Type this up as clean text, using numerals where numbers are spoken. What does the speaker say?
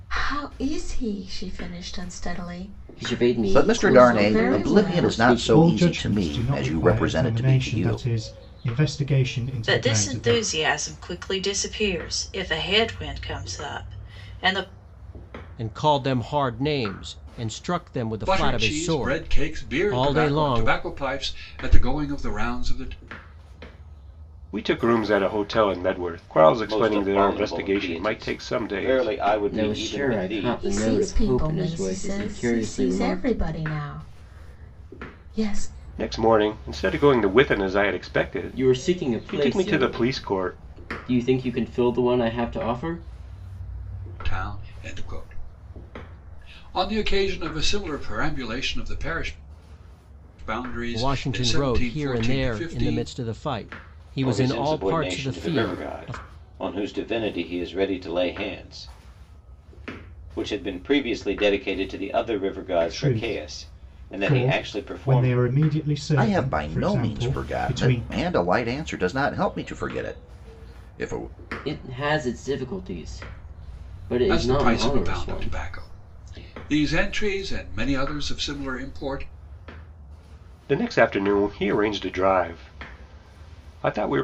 How is he? She finished unsteadily. He surveyed me. But Mr. Darnay, oblivion is not so easy to me as you represent it to be to you. Investigation into but this enthusiasm quickly disappears if a headwind comes up, and called them hard names and struck them with the flat of his sword. Bread, cakes, beer, all day long. Tobacco pipes at the going of the rounds of the. We took rooms at a hotel in Medworth. Quarles explaining that our investigation might take some days. Verily, I would be sure I caught the note of hope in his voice as he curiously remarked. He sees everybody now. Yes. Next morning, instead of going to Withan as I had expected, you were seeking a place. He took me to the police court. Do you think you can fill the one I have to offer? Town. End of quote. On the occasion of a similar perambulation of the parish boundaries, Washington rode here and there in the midst of the fight. He was in all parts of the field, on whose divinity he is ready to lay hands, which had been previously dedicated to the other river gods for chaos. And that he actually performed. When they are immediately certain, I have by no means forgotten it, and a light answer does not help me to forget it. It has its difficulties, but it is not the price of a pound of tobacco. These entries and many others of similar import. The next afternoon, he arranged a drive. I thought we were